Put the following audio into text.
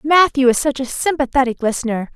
Matthew is such a sympathetic listener.